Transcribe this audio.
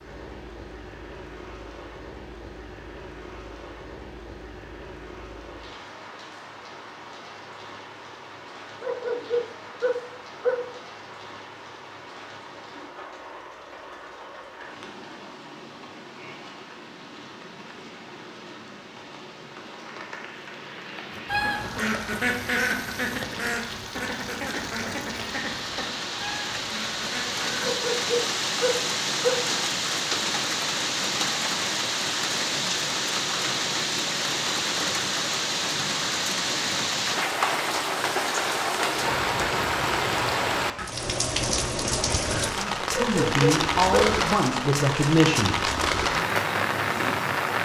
All at once with recognition.